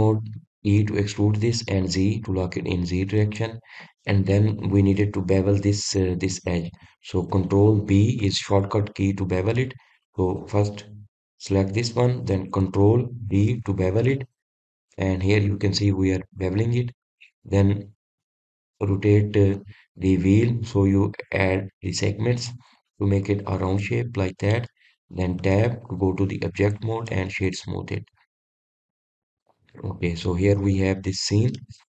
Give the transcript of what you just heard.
node E to extrude this and Z to lock it in Z direction, and then we needed to bevel this edge. So Control B is shortcut key to bevel it. So first select this one, then Control B to bevel it, and here you can see we are beveling it. Then rotate the wheel, so you add the segments to make it a round shape like that. Then tab to go to the object mode and shade smooth it. Okay, so here we have this scene.